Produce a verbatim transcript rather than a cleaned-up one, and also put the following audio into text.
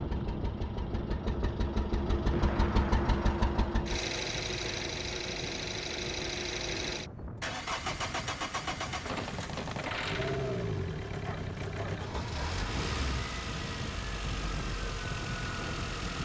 (no speech)